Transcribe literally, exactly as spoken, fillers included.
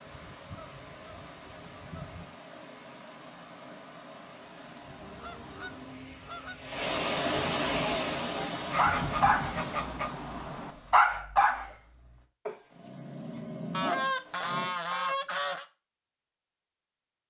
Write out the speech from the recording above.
(no speech)